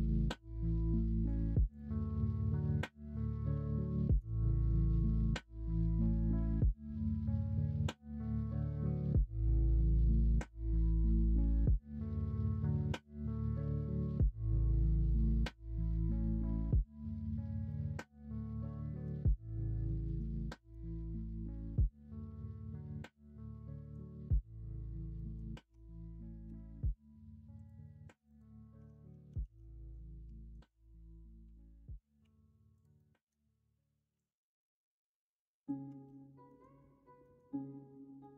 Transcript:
(no speech)